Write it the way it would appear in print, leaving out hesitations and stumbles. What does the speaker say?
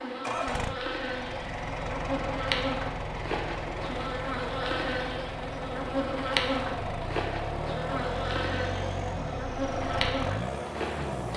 (no speech)